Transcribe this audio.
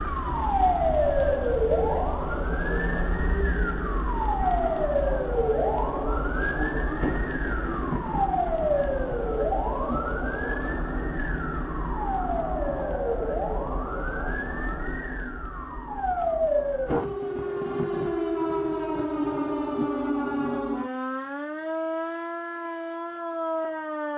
(no speech)